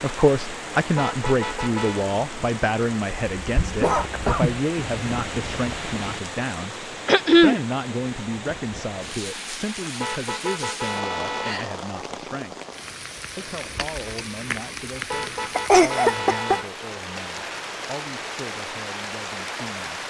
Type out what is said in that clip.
Of course, I cannot break through the wall by battering my head against it. If I really have not the strength to knock it down, I am not going to be reconciled to it simply because it is a stone wall and I have not the strength. Look how all old men lie to their face. All these venerable old men. All these silver-haired and welding females